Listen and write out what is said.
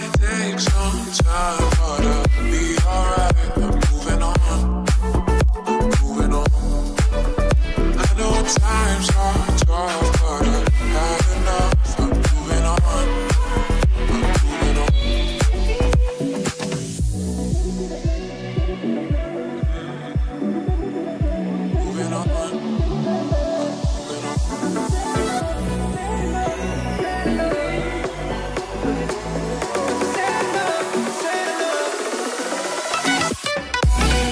Take some time for to be alright. I'm moving on. I know times are tough, but I've had enough. I'm moving on.